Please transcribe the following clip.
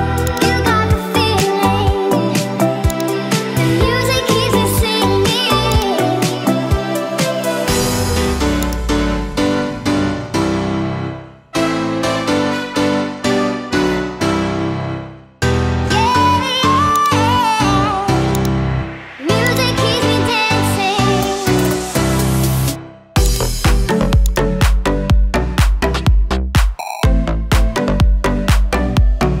(no speech)